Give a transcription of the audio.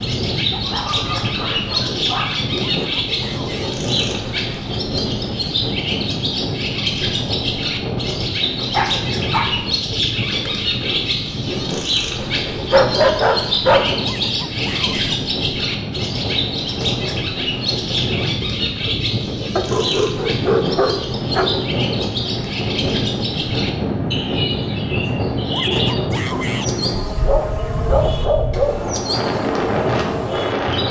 (no speech)